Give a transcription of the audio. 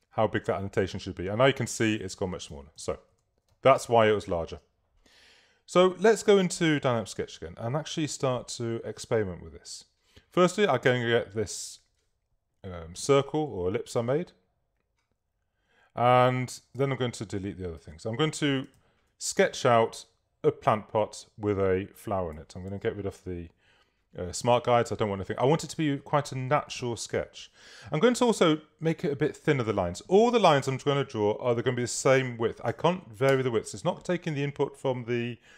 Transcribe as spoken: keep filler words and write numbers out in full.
how big that annotation should be. And now you can see it's gone much smaller. So that's why it was larger. So let's go into Dynamic Sketch again and actually start to experiment with this. Firstly, I'm going to get this um, circle or ellipse I made. And then I'm going to delete the other things. I'm going to sketch out a plant pot with a flower in it. I'm going to get rid of the uh, smart guides. I don't want anything. I want it to be quite a natural sketch. I'm going to also make it a bit thinner, the lines. All the lines I'm going to draw are going to be the same width. I can't vary the widths. It's not taking the input from the